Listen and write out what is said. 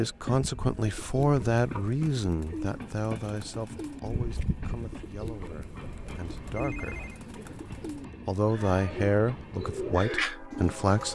is consequently for that reason that thou thyself always becometh yellower and darker. Although thy hair looketh white and flaxen,